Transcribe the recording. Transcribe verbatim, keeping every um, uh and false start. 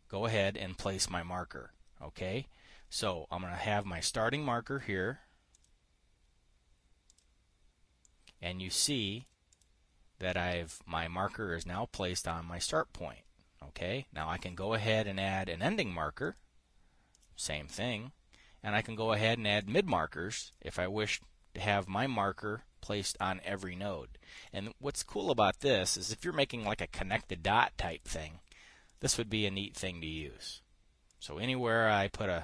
go ahead and place my marker. Okay, so I'm going to have my starting marker here, and you see that I've my marker is now placed on my start point. Okay, now I can go ahead and add an ending marker, same thing, and I can go ahead and add mid markers if I wish to have my marker placed on every node. And what's cool about this is if you're making like a connected dot type thing, this would be a neat thing to use. So anywhere I put a